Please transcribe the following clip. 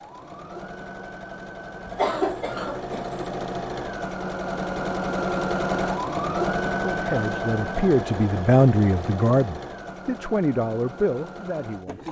Hedge that appeared to be the boundary of the garden. The $20 bill that he wanted.